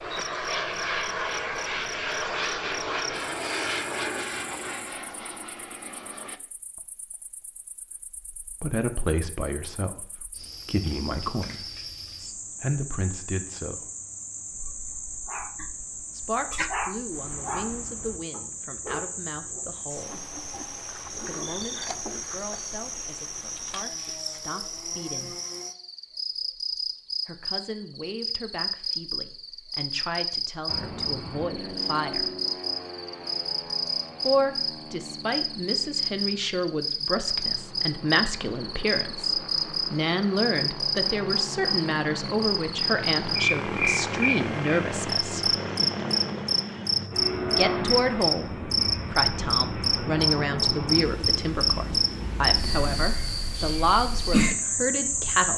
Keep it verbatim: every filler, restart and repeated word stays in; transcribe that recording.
but at a place by yourself. Give me my coin. And the prince did so. Sparks flew on the wings of the wind from out of the mouth of the hole. For the moment, the girl felt as if her heart stopped beating. Her cousin waved her back feebly and tried to tell her to avoid the fire. For, despite Missus Henry Sherwood's brusqueness and masculine appearance, Nan learned that there were certain matters over which her aunt showed extreme nervousness. "Get toward home," cried Tom, running around to the rear of the timber court. However, the logs were like herded cattle